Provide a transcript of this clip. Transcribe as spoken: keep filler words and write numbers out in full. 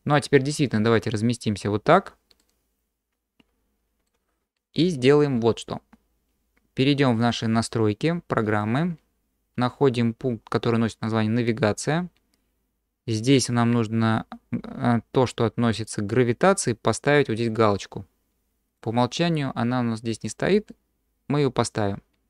Ну а теперь действительно давайте разместимся вот так. И сделаем вот что. Перейдем в наши настройки, программы. Находим пункт, который носит название навигация. Здесь нам нужно то, что относится к гравитации, поставить вот здесь галочку. По умолчанию она у нас здесь не стоит. Мы ее поставим.